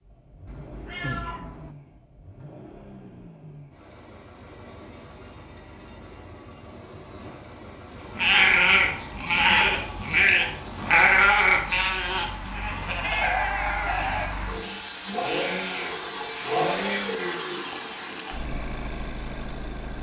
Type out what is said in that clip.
Mm.